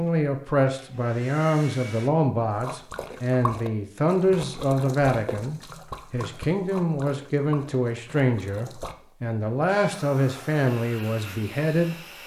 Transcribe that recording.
Only oppressed by the arms of the Lombards and the thunders of the Vatican, his kingdom was given to a stranger, and the last of his family was beheaded